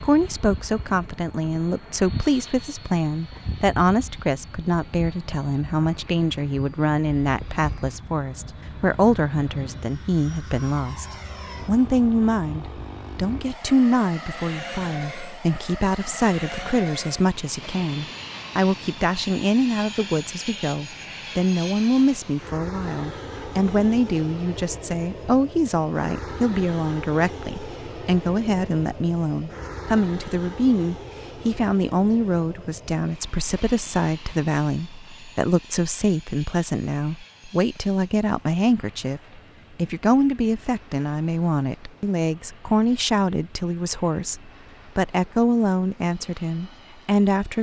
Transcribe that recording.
Corny spoke so confidently and looked so pleased with his plan that Honest Chris could not bear to tell him how much danger he would run in that pathless forest where older hunters than he had been lost. "One thing you mind, don't get too nigh before you fire, and keep out of sight of the critters as much as you can. I will keep dashing in and out of the woods as we go, then no one will miss me for a while, and when they do, you just say, 'Oh, he's all right, he'll be along directly,' and go ahead and let me alone." Coming to the ravine, he found the only road was down its precipitous side to the valley, that looked so safe and pleasant now. "Wait till I get out my handkerchief. If you're going to be affectin', I may want it." Legs, Corny shouted till he was hoarse, but Echo alone answered him, and after